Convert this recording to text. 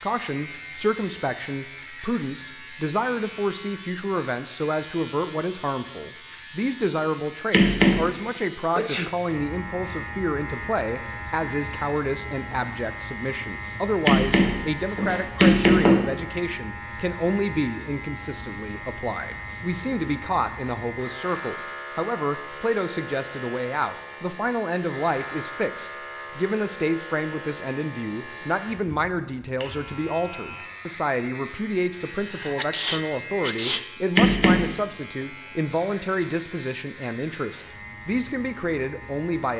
caution, circumspection, prudence, desire to foresee future events so as to avert what is harmful. These desirable traits are as much a product of calling the impulse of fear into play as is cowardice and abject submission. Otherwise, a democratic criterion of education can only be inconsistently applied. We seem to be caught in a hopeless circle. However, Plato suggested a way out. The final end of life is fixed. Given a state framed with this end in view, not even minor details are to be altered. Society repudiates the principle of external authority, it must find a substitute in voluntary disposition and interest. These can be created only by